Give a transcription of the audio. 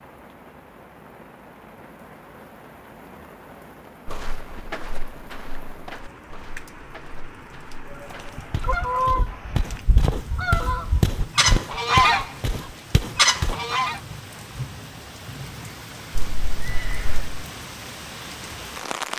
(no speech)